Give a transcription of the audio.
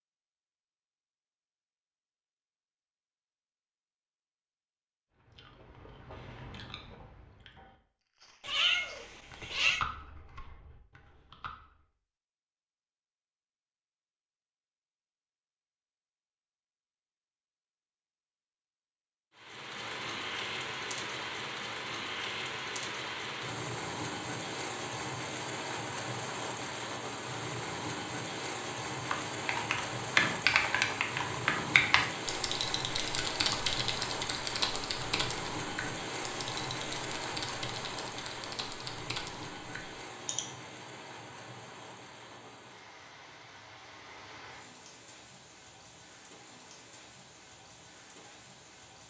(no speech)